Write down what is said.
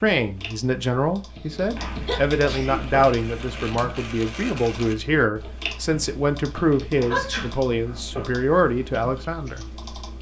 "Strange, isn't it, General?" he said, evidently not doubting that this remark would be agreeable to his hearer, since it went to prove his, Napoleon's, superiority to Alexander.